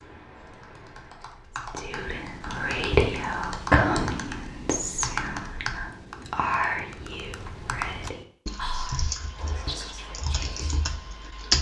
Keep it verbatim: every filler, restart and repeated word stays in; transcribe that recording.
(no speech)